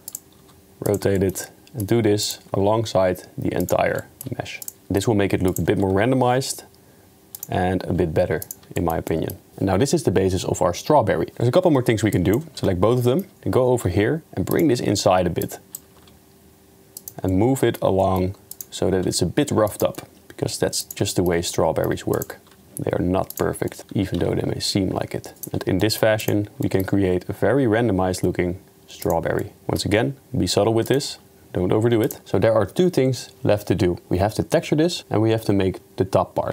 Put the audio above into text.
rotate it, and do this alongside the entire mesh. This will make it look a bit more randomized and a bit better, in my opinion. And now this is the basis of our strawberry. There's a couple more things we can do. Select both of them and go over here and bring this inside a bit. And move it along so that it's a bit roughed up, because that's just the way strawberries work. They are not perfect, even though they may seem like it. And in this fashion, we can create a very randomized looking strawberry. Once again, be subtle with this. Don't overdo it. So there are two things left to do. We have to texture this and we have to make the top part.